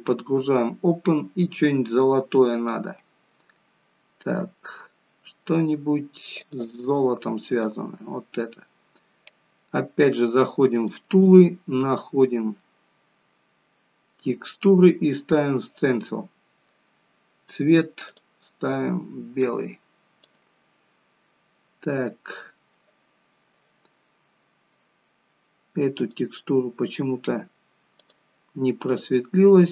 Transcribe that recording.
Подгружаем Open и что-нибудь золотое надо. Так, что-нибудь с золотом связано. Вот это. Опять же заходим в тулы, находим текстуры и ставим Stencil. Цвет ставим белый. Так. Эту текстуру почему-то не просветлилась.